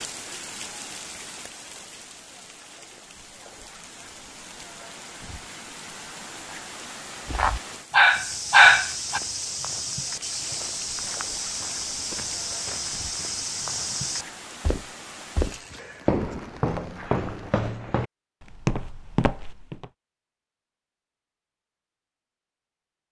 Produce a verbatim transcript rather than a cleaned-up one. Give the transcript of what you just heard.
(no speech)